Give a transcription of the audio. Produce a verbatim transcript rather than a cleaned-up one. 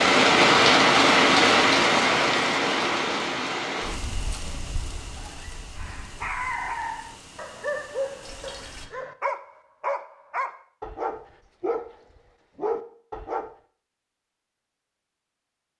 (no speech)